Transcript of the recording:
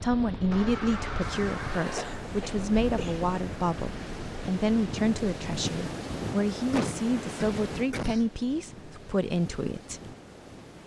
Someone immediately to procure a purse, which was made of a water bubble, and then returned to the treasury, where he received a silver 3-penny piece to put into it.